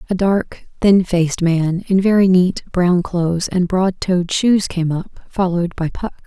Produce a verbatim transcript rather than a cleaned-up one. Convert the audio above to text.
A dark, thin-faced man in very neat brown clothes and broad-toed shoes came up, followed by Puck.